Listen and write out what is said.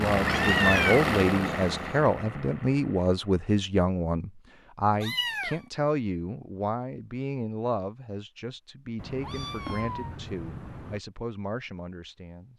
was with my old lady as Carol evidently was with his young one. I can't tell you why being in love has just to be taken for granted too. I suppose Marsham understands.